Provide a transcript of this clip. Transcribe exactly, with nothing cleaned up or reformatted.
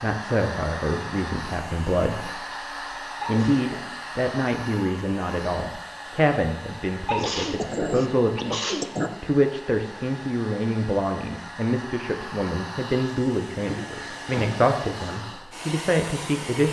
Not so, however, reasoned Captain Blood. Indeed, that night he reasoned not at all. Cabins had been placed at the disposal of each, to which their scanty remaining belongings and Miss Bishop's woman had been duly transferred. Having exhausted them, he decided to seek additional